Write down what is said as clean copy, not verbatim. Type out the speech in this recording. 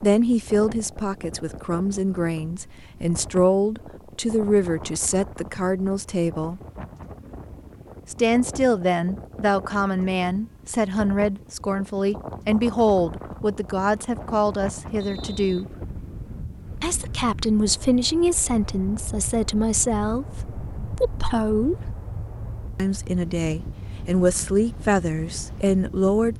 Then he filled his pockets with crumbs and grains, and strolled to the river to set the cardinal's table. "Stand still, then, thou common man," said Hunred scornfully, "and behold what the gods have called us hither to do." As the captain was finishing his sentence, I said to myself, "The pole?" Times in a day, and with sleek feathers, and lowered